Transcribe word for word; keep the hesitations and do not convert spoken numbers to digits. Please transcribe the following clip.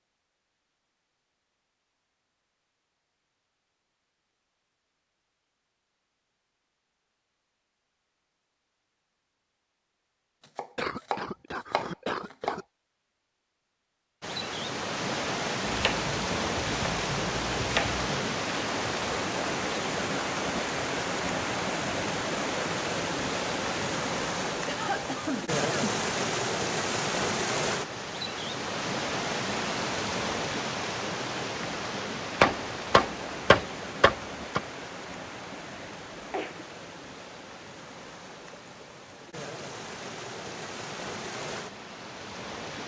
(no speech)